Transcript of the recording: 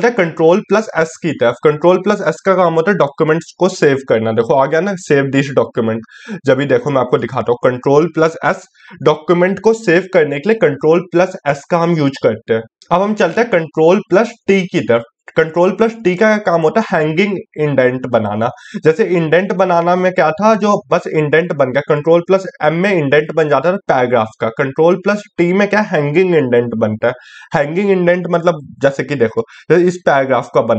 Control plus S की तरफ। Control plus S का काम होता है डॉक्यूमेंट्स को सेव करना। देखो आ गया ना, सेव दिस डॉक्यूमेंट। जब भी देखो मैं आपको दिखाता हूँ, कंट्रोल प्लस एस डॉक्यूमेंट को सेव करने के लिए कंट्रोल प्लस एस का हम यूज करते हैं। अब हम चलते हैं कंट्रोल प्लस टी की तरफ। कंट्रोल प्लस टी का काम होता है हैंगिंग इंडेंट बनाना। जैसे इंडेंट बनाना में क्या था, जो बस इंडेंट बन गया। कंट्रोल प्लस एम में इंडेंट बन जाता था पैराग्राफ का। कंट्रोल प्लस टी में क्या हैंगिंग इंडेंट बनता है। हैंगिंग इंडेंट मतलब जैसे कि देखो इस पैराग्राफ का बना